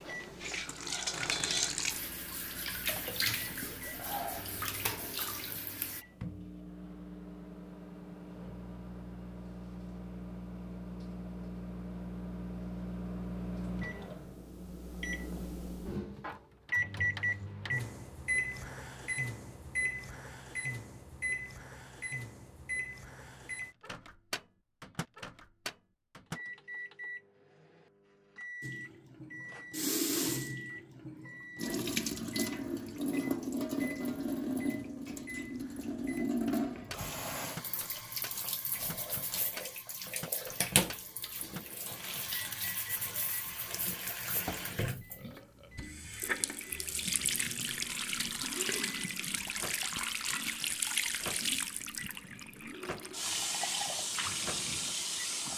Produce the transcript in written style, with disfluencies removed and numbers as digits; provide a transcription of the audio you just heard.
(no speech)